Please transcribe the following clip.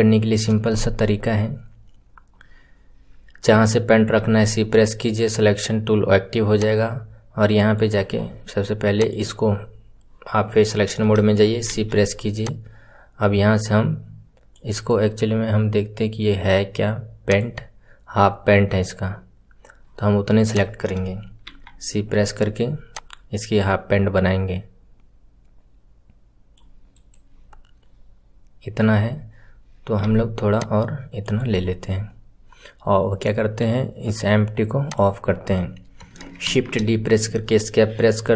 करने के लिए सिंपल सा तरीका है। जहाँ से पेंट रखना है सी प्रेस कीजिए, सिलेक्शन टूल एक्टिव हो जाएगा और यहाँ पे जाके सबसे पहले इसको आप फिर सिलेक्शन मोड में जाइए, सी प्रेस कीजिए। अब यहाँ से हम इसको एक्चुअली में हम देखते हैं कि ये है क्या पेंट, हाफ पेंट है इसका, तो हम उतने सेलेक्ट करेंगे, सी प्रेस करके इसकी हाफ पेंट बनाएंगे। इतना है तो हम लोग थोड़ा और इतना ले लेते हैं और क्या करते हैं, इस एम्प्टी को ऑफ करते हैं। शिफ्ट डी प्रेस करके एस्केप प्रेस कर